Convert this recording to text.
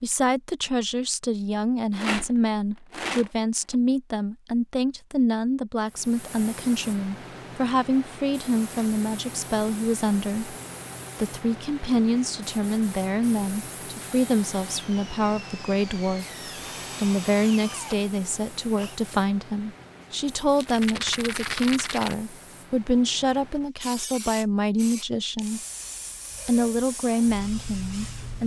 Beside the treasure stood a young and handsome man, who advanced to meet them and thanked the nun, the blacksmith, and the countryman for having freed him from the magic spell he was under. The three companions determined there and then to free themselves from the power of the Grey Dwarf, and the very next day they set to work to find him. She told them that she was a king's daughter who had been shut up in the castle by a mighty magician, and a little grey man came in